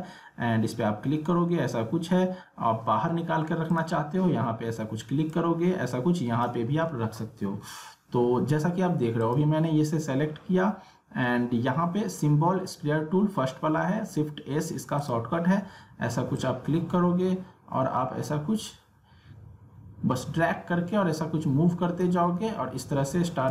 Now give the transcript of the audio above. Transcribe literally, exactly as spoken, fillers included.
And इस पर आप क्लिक करोगे, ऐसा कुछ है। आप बाहर निकाल कर रखना चाहते हो, यहाँ पे ऐसा कुछ क्लिक करोगे, ऐसा कुछ यहाँ पे भी आप रख सकते हो। तो जैसा कि आप देख रहे हो, अभी मैंने ये से सेलेक्ट किया एंड यहाँ पे सिंबल स्प्रेयर टूल फर्स्ट वाला है, शिफ्ट एस इसका शॉर्टकट है। ऐसा कुछ आप क्लिक करोगे और आप ऐसा कुछ बस ड्रैग करके और ऐसा कुछ मूव करते जाओगे और इस तरह से स्टार